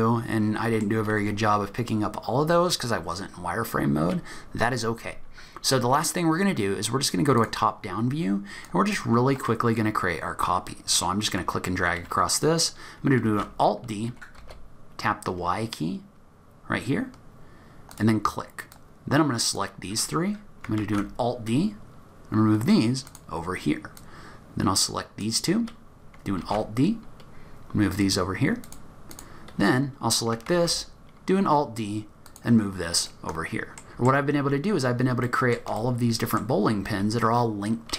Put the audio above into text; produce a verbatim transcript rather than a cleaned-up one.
and I didn't do a very good job of picking up all of those because I wasn't in wireframe mode, that is okay. So the last thing we're going to do is we're just going to go to a top-down view, and we're just really quickly going to create our copy. So I'm just going to click and drag across this. I'm going to do an Alt D, tap the Y key right here, and then click. Then I'm going to select these three. I'm going to do an Alt D and remove these over here. Then I'll select these two, do an Alt D, move these over here. Then I'll select this, do an Alt D, and move this over here. What I've been able to do is I've been able to create all of these different bowling pins that are all linked